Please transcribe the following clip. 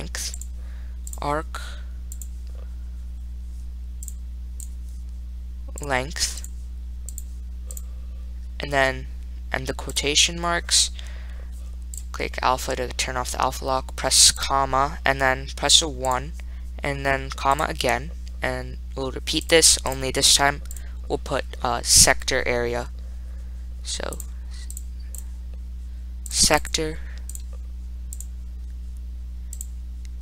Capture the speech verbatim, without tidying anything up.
length arc length, and then and the quotation marks. Click alpha to turn off the alpha lock, press comma, and then press a one, and then comma again, and we'll repeat this, only this time we'll put uh, sector area. So sector